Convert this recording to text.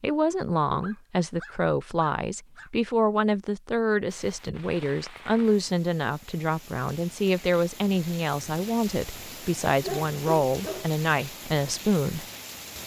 It wasn't long, as the crow flies, before one of the third assistant waiters unloosened enough to drop round and see if there was anything else I wanted, besides one roll and a knife and a spoon.